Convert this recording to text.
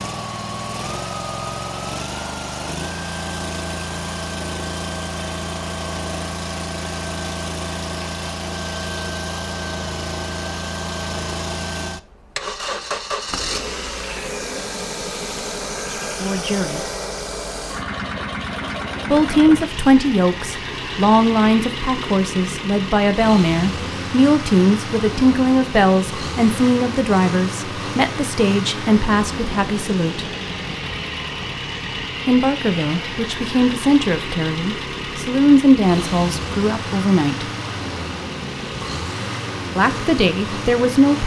Jury. Bull teams of 20 yokes, long lines of pack horses led by a bell mare, mule teams with a tinkling of bells and singing of the drivers, met the stage and passed with happy salute. In Barkerville, which became the center of Caribou, saloons and dance halls grew up overnight. Lack the day, there was no